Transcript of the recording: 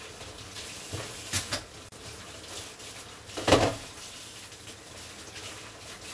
(no speech)